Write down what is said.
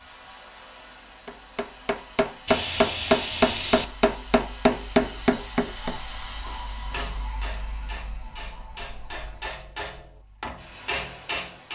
(no speech)